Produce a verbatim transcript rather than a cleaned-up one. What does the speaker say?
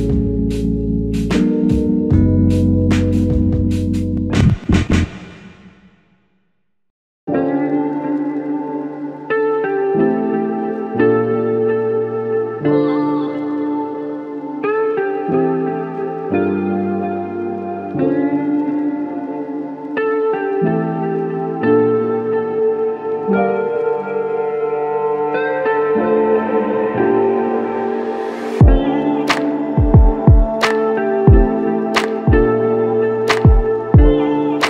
(no speech)